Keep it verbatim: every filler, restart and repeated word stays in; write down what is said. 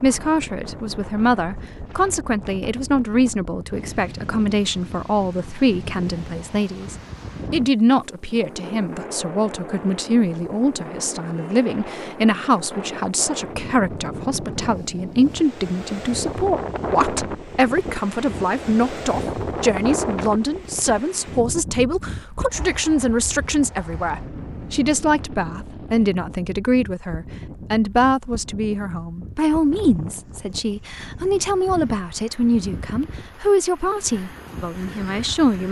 Miss Carteret was with her mother, consequently it was not reasonable to expect accommodation for all the three Camden Place ladies. It did not appear to him that Sir Walter could materially alter his style of living in a house which had such a character of hospitality and ancient dignity to support. What? Every comfort of life knocked off? Journeys, London, servants, horses, table, contradictions and restrictions everywhere. She disliked Bath, and did not think it agreed with her, and Bath was to be her home. By all means, said she. Only tell me all about it when you do come. Who is your party? Involving him, I assure you,